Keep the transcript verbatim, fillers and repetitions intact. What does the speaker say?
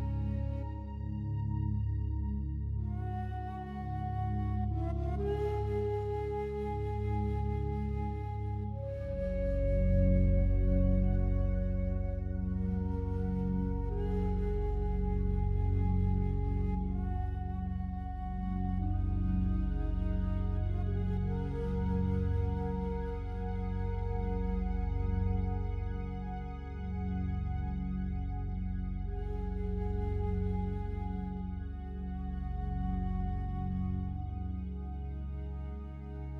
(no speech)